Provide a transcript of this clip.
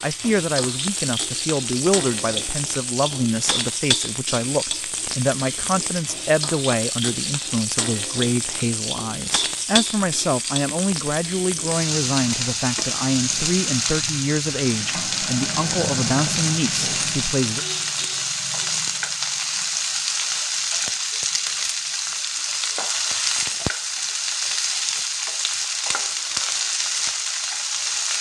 I fear that I was weak enough to feel bewildered by the pensive loveliness of the face at which I looked, and that my confidence ebbed away under the influence of those grave hazel eyes. As for myself, I am only gradually growing resigned to the fact that I am 33 years of age, and the uncle of a bouncing niece who plays